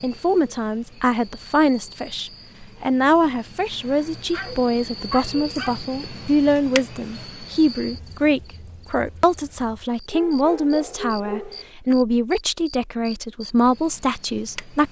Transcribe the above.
In former times I had the finest fish, and now I have fresh rosy-cheeked boys at the bottom of the bottle who learn wisdom, Hebrew, Greek, built itself like King Waldemar's tower, and will be richly decorated with marble statues like